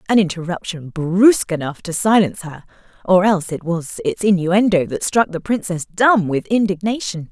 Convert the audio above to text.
an interruption brusque enough to silence her, or else it was its innuendo that struck the princess dumb with indignation.